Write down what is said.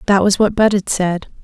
That was what Bud had said.